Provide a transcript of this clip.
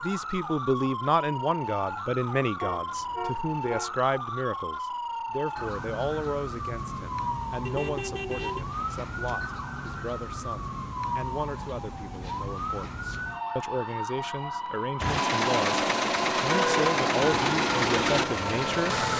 These people believe not in one God, but in many gods, to whom they ascribed miracles. Therefore they all arose against him, and no one supported him except Lot, his brother's son, and one or two other people of no importance. Such organizations, arrangements, and laws, do you say that all of these are the effect of nature?